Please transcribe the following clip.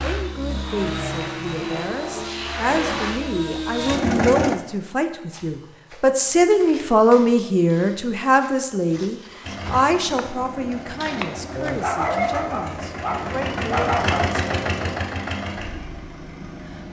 In good faith, Sophia Bears. As for me, I will be loath to fight with you. But sithen ye follow me here to have this lady, I shall proffer you kindness, courtesy, and gentleness. Right good, honest gentlemen.